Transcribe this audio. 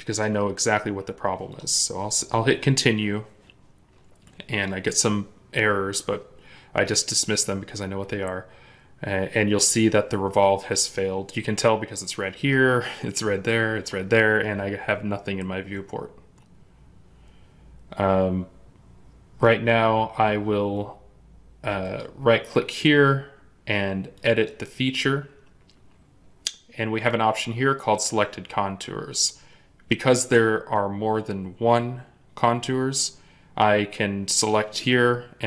because I know exactly what the problem is. So I'll hit continue, and I get some errors, but I just dismiss them because I know what they are. And you'll see that the revolve has failed. You can tell because it's red here, it's red there, it's red there, and I have nothing in my viewport. Right now I will right click here and edit the feature. And we have an option here called selected contours. Because there are more than one contours, I can select here